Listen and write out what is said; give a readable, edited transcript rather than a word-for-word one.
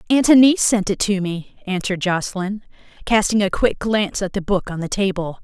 "Aunt Annice sent it to me," answered Jocelyn, casting a quick glance at the book on the table.